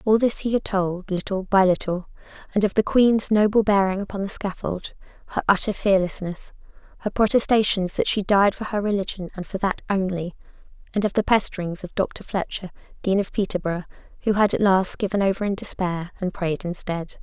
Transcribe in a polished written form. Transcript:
All this he had told, little by little, and of the Queen's noble bearing upon the scaffold, her utter fearlessness, her protestations that she died for her religion and for that only, and of the pesterings of Dr. Fletcher, Dean of Peterborough, who had at last given over in despair and prayed instead.